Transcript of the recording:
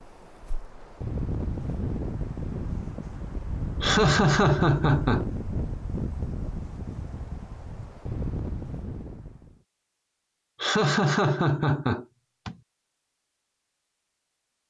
(no speech)